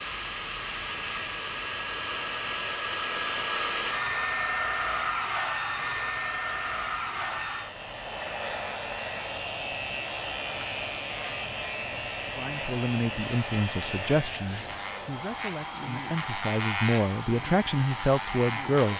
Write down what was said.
To eliminate the influence of suggestion, he recollects and emphasizes more the attraction he felt toward girls